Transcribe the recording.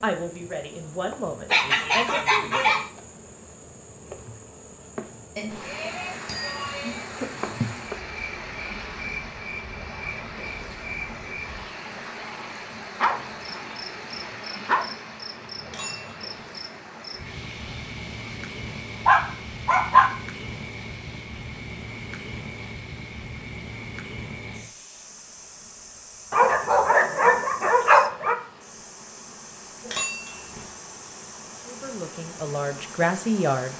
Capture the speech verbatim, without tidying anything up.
I will be ready in one moment. Overlooking a large grassy yard,